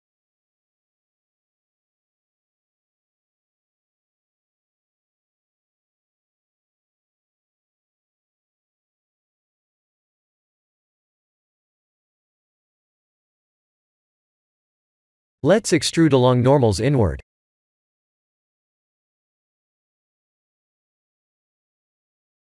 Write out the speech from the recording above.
Let's extrude along normals inward.